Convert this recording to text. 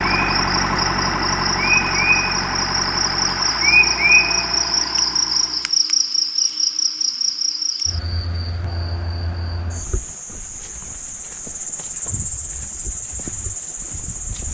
(no speech)